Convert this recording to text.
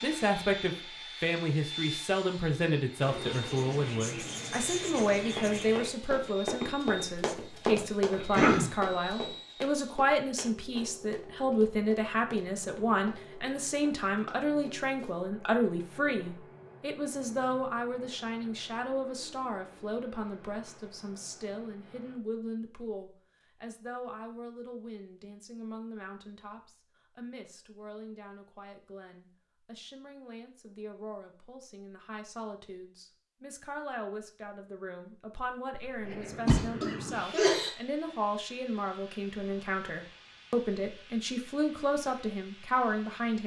This aspect of family history seldom presented itself to Ursula Winwood. I sent them away because they were superfluous encumbrances, hastily replied Miss Carlyle. It was a quietness and peace that held within it a happiness at one and the same time utterly tranquil and utterly free. It was as though I were the shining shadow of a star afloat upon the breast of some still and hidden woodland pool, as though I were a little wind dancing among the mountain tops, a mist whirling down a quiet glen, a shimmering lance of the aurora pulsing in the high solitudes. Miss Carlyle whisked out of the room, upon what errand was best known to herself, and in the hall she and Marvell came to an encounter. Opened it, and she flew close up to him, cowering behind him.